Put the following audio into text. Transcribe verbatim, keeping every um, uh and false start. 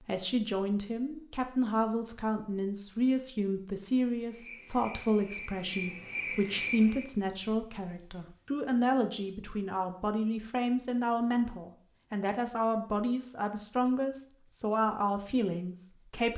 As she joined him, Captain Harville's countenance reassumed the serious, thoughtful expression which seemed its natural character. "True analogy between our bodily frames and our mental; and that as our bodies are the strongest, so are our feelings capable